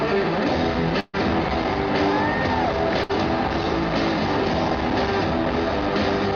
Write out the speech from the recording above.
(no speech)